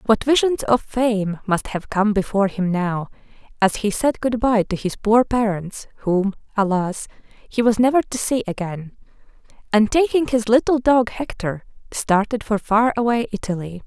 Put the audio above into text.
What visions of fame must have come before him now, as he said goodbye to his poor parents, whom, alas, he was never to see again, and taking his little dog Hector, started for far-away Italy.